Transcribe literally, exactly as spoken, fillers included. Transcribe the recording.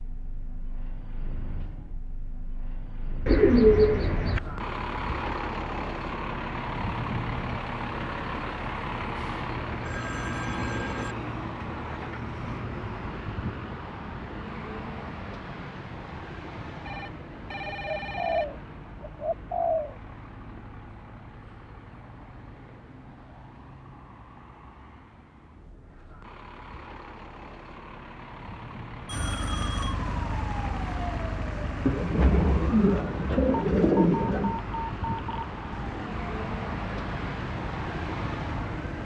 (no speech)